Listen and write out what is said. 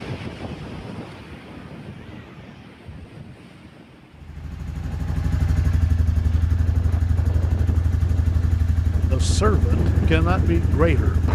The servant cannot be greater